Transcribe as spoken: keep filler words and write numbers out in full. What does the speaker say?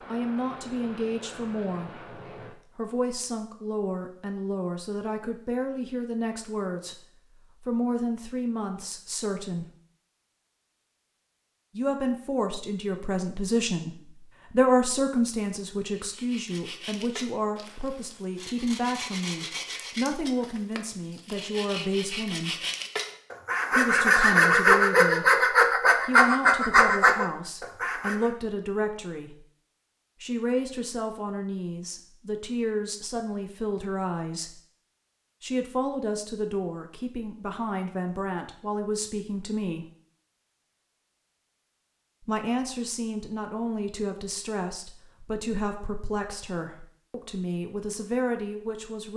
I am not to be engaged for more." Her voice sunk lower and lower so that I could barely hear the next words. "For more than three months, certain." "You have been forced into your present position. There are circumstances which excuse you and which you are purposefully keeping back from me. Nothing will convince me that you are a base woman." He was too cunning to believe me. He went out to the public house and looked at a directory. She raised herself on her knees. The tears suddenly filled her eyes. She had followed us to the door, keeping behind Van Brandt while he was speaking to me. My answer seemed not only to have distressed, but to have perplexed her. She spoke to me with a severity which was